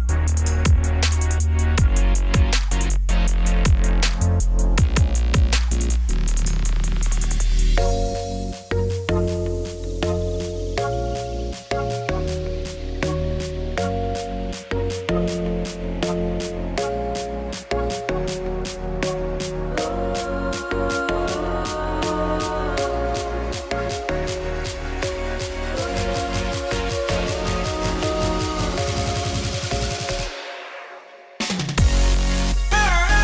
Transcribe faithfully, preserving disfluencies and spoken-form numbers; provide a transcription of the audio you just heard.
(no speech)